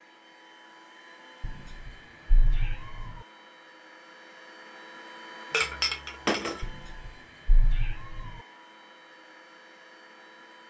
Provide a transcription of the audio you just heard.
(no speech)